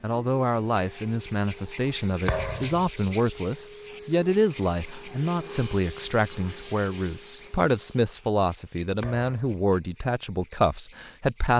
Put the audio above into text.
And although our life in this manifestation of it is often worthless, yet it is life, and not simply extracting square roots. Part of Smith's philosophy that a man who wore detachable cuffs had passed